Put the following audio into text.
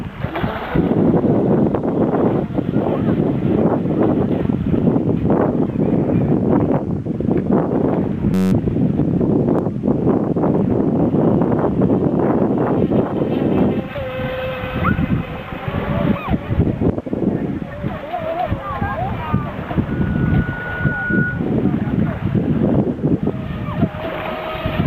(no speech)